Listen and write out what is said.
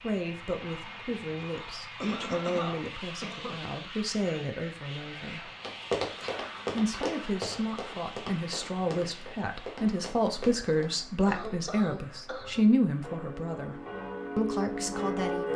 brave but with quivering lips, each alone in the press of the crowd, was saying it over and over. In spite of his smock-frock and his straw-lisped hat, and his false whiskers black as Erebus, she knew him for her brother. Clark's called that